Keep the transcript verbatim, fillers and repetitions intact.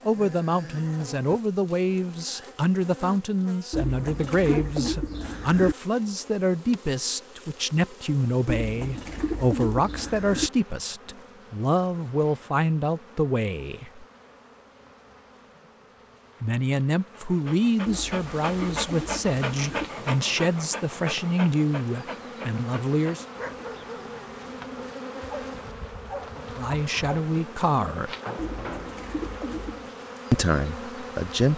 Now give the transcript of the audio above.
Over the mountains and over the waves, under the fountains and under the graves, under floods that are deepest which Neptune obey, over rocks that are steepest, Love will find out the way. Many a nymph who wreathes her brows with sedge and sheds the freshening dew, and lovelier lie shadowy car. Time, a gentle